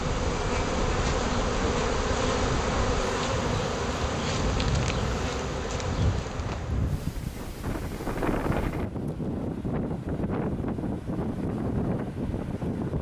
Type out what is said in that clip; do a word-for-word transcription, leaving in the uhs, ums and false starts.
(no speech)